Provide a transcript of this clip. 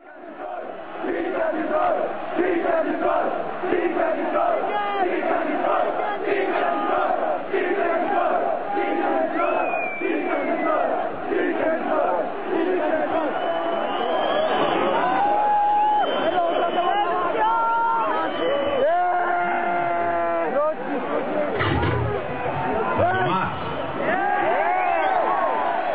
(no speech)